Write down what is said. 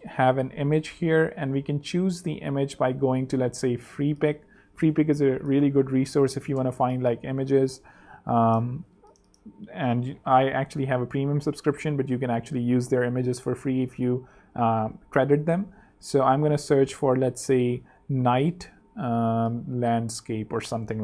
have an image here, and we can choose the image by going to, let's say, Freepik. Freepik is a really good resource if you want to find like images. And I actually have a premium subscription, but you can actually use their images for free if you credit them. So I'm going to search for, let's say, night landscape or something